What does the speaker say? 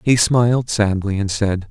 He smiled sadly and said,